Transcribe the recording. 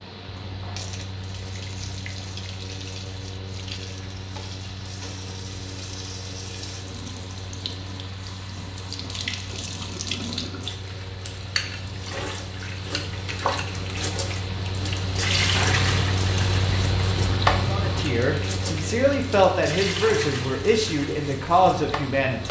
Sincerely felt that his verses were issued in the cause of humanity.